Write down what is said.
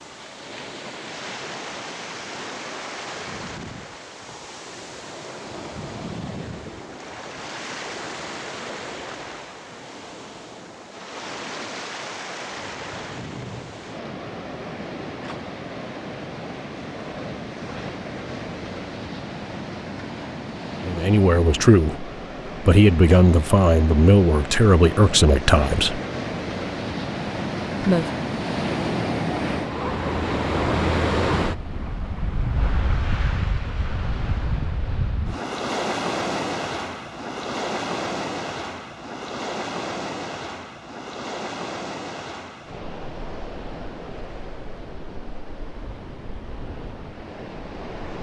Anywhere was true, but he had begun to find the millwork terribly irksome at times. Move.